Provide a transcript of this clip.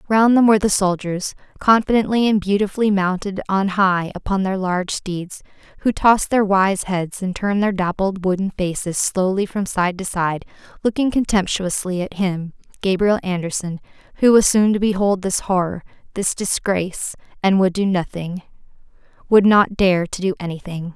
Round them were the soldiers, confidently and beautifully mounted on high upon their large steeds, who tossed their wise heads and turned their dappled wooden faces slowly from side to side, looking contemptuously at him, Gabriel Andersen, who was soon to behold this horror, this disgrace, and would do nothing, would not dare to do anything.